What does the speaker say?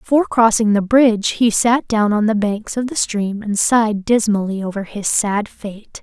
Before crossing the bridge, he sat down on the banks of the stream and sighed dismally over his sad fate.